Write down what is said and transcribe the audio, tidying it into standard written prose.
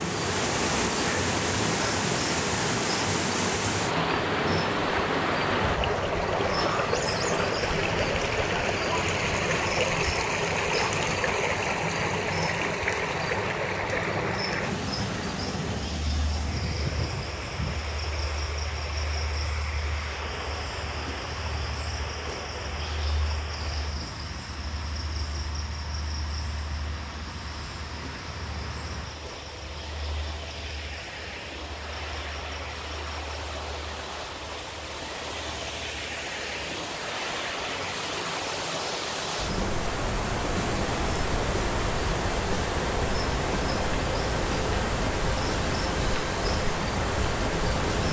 (no speech)